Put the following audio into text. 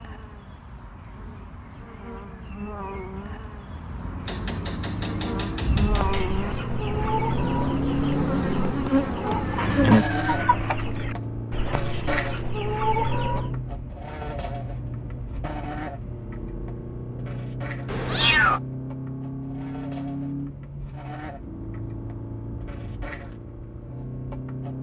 (no speech)